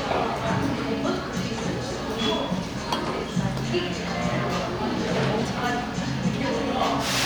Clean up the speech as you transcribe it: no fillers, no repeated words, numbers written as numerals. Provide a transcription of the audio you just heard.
(no speech)